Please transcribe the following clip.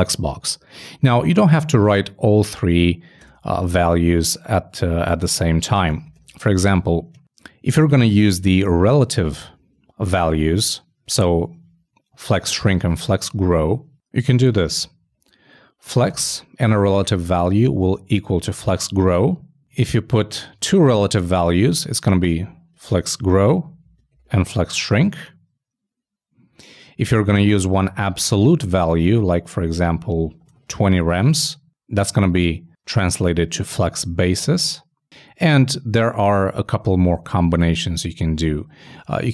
box. Now, you don't have to write all three values at the same time. For example, if you're going to use the relative values, so flex shrink and flex grow, you can do this. Flex and a relative value will equal to flex grow. If you put two relative values, it's going to be flex grow and flex shrink. If you're going to use one absolute value, like for example 20 rems, that's going to be translated to flex basis. And there are a couple more combinations you can do. You